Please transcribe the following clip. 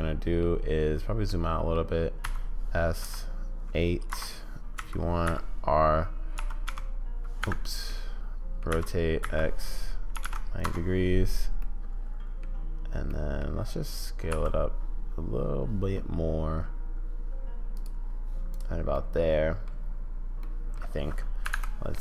gonna do is probably zoom out a little bit. S8 if you want. R. Oops. Rotate X 90 degrees. And then let's just scale it up a little bit more. And about there, I think.